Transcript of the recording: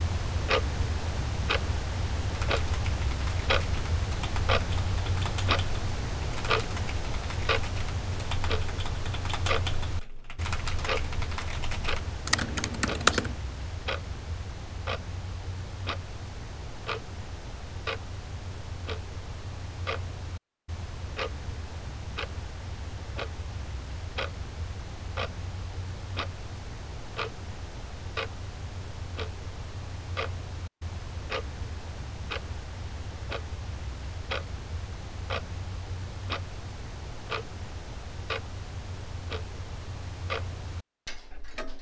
(no speech)